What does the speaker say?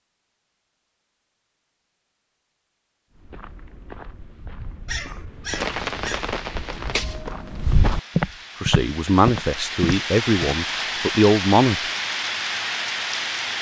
Was manifest to everyone but the old monarch.